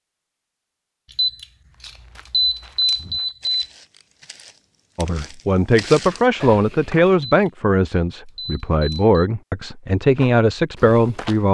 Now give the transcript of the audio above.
One takes up a fresh loan at the Taylor's Bank, for instance, replied Borg, and taking out a 6-barreled revolver.